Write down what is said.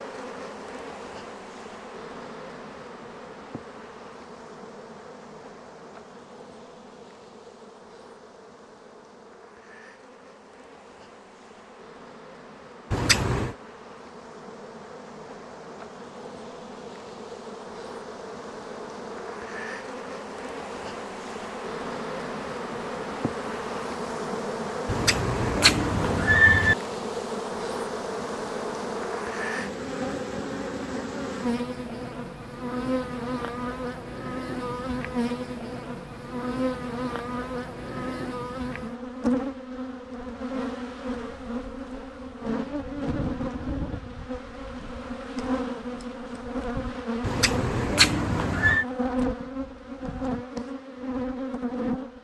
(no speech)